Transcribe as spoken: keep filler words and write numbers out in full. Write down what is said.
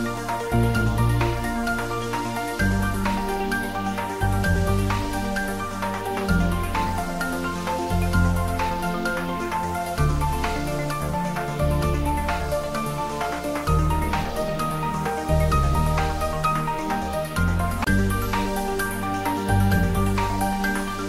(no speech)